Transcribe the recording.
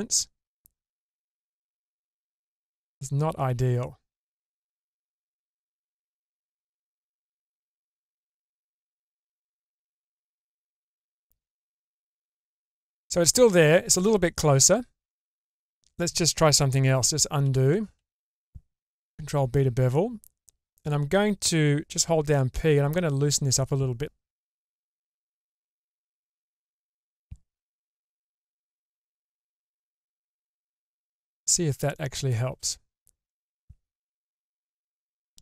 It's not ideal. So it's still there. It's a little bit closer. Let's just try something else. Just undo. Control B to bevel. And I'm going to just hold down P and I'm going to loosen this up a little bit. See if that actually helps.